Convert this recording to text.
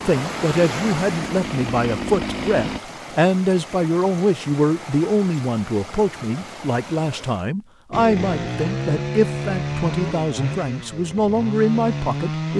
think that as you hadn't left me by a foot's breadth, and as by your own wish you were the only one to approach me, like last time, I might think that if that 20,000 francs was no longer in my pocket,